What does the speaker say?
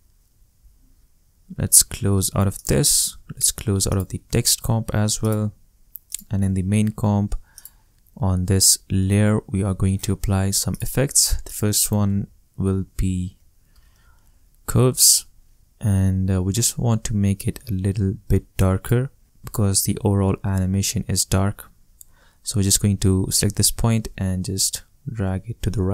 Let's close out of this. Let's close out of the text comp as well. And in the main comp, on this layer, we are going to apply some effects. The first one will be curves, and we just want to make it a little bit darker because the overall animation is dark. So we're just going to select this point and just drag it to the right.